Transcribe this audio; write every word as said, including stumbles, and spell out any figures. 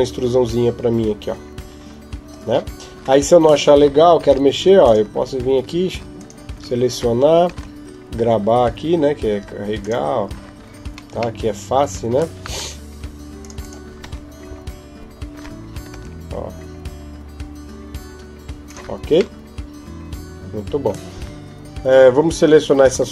Extrusãozinha para mim aqui, ó, né? Aí se eu não achar legal, quero mexer, ó, eu posso vir aqui, selecionar, gravar aqui, né, que é carregar, ó, tá? Aqui é fácil, né? Ó. Ok? Muito bom. É, vamos selecionar essas